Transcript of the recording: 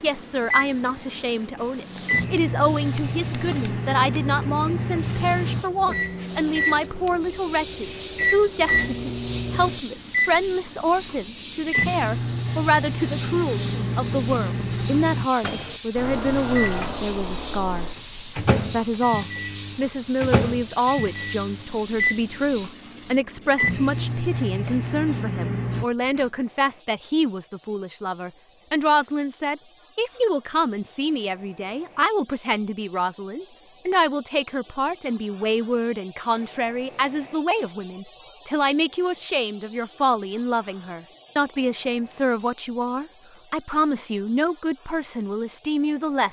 Yes, sir, I am not ashamed to own it. It is owing to his goodness that I did not long since perish for want, and leave my poor little wretches, 2 destitute, helpless, friendless orphans, to the care, or rather to the cruelty, of the world. In that heart where there had been a wound there was a scar. That is all. Mrs. Miller believed all which Jones told her to be true, and expressed much pity and concern for him. Orlando confessed that he was the foolish lover, and Rosalind said, "If you will come and see me every day, I will pretend to be Rosalind, and I will take her part and be wayward and contrary, as is the way of women, till I make you ashamed of your folly in loving her." "Not be ashamed, sir, of what you are. I promise you no good person will esteem you the less